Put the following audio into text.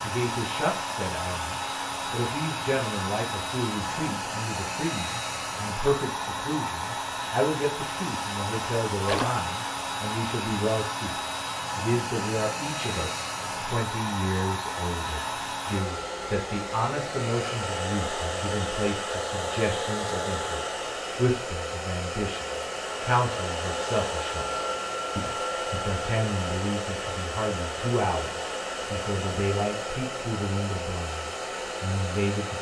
The gates are shut, said Elinor, but if these gentlemen like a cool retreat under the trees and perfect seclusion, I will get the key from the Hotel de Rohan, and we shall be well seated. It is that we are each of us 20 years older. That the honest emotions of youth have given place to suggestions of interest, whispers of ambition, counsels of selfishness. The companion believed it to be hardly 2 hours before the daylight peeped through the window blinds and invaded the